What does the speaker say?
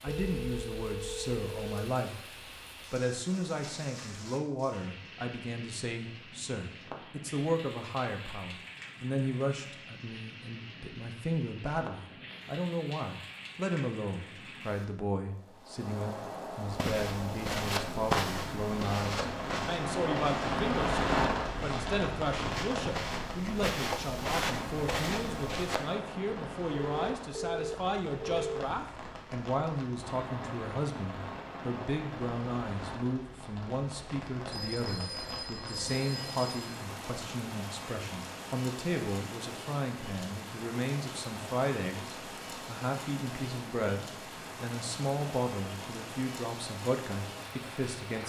I didn't use the word sir all my life, but as soon as I sank into low water, I began to say, sir. It's the work of a higher power. And then he rushed at me and bit my finger badly. I don't know why. Let him alone, cried the boy, sitting up in his bed and gazing at his father with glowing eyes. I am sorry about the finger, sir, but instead of crashing your ship, would you like me to chop off in 4 pieces with this knife here before your eyes to satisfy your just wrath? And while he was talking to her husband, her big brown eyes moved from one speaker to the other with the same haughty and questioning expression. On the table was a frying pan with the remains of some fried eggs, a half-eaten piece of bread, and a small bottle with a few drops of vodka thick fist against